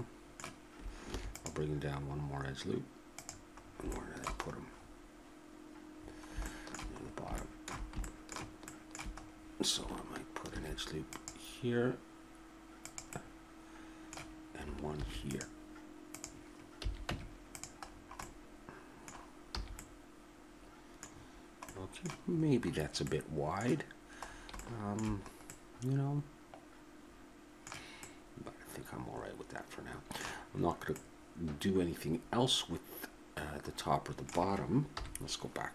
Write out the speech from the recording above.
I'll bring down one more edge loop. And where did I put them? In the bottom. So I might put an edge loop here and one here. Okay, maybe that's a bit wide, you know, but I think I'm all right with that for now. I'm not going to do anything else with the top or the bottom. Let's go back